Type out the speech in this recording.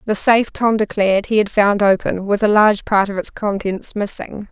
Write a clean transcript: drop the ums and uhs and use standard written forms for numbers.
The safe Tom declared he had found open, with a large part of its contents missing.